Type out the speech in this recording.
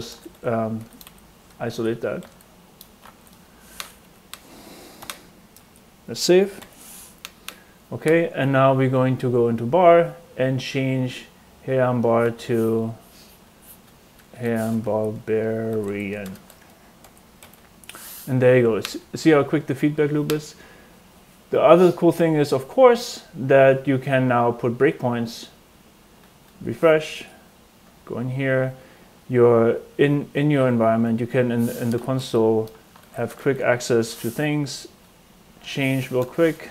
Just isolate that. Let's save. Okay, and now we're going to go into bar and change Heian bar to Heian Barbarian. And there you go. See how quick the feedback loop is? The other cool thing is, of course, that you can now put breakpoints. Refresh, go in here. You're in your environment. You can, in the console, have quick access to things. Change real quick.